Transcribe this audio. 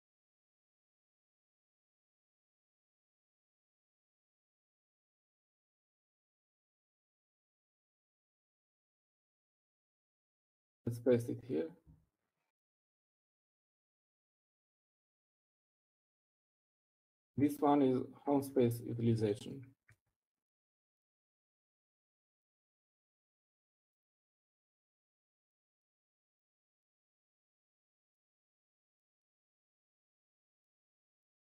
Let's paste it here. This one is home space utilization.